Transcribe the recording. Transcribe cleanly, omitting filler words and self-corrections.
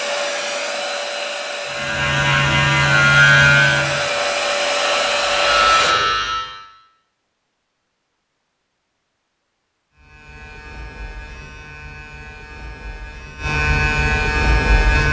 (no speech)